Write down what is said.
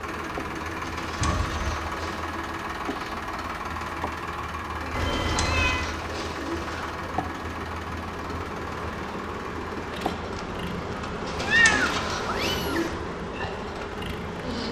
(no speech)